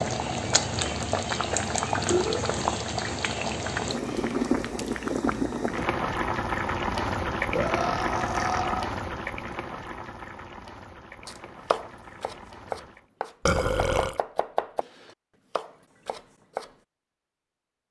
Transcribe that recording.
(no speech)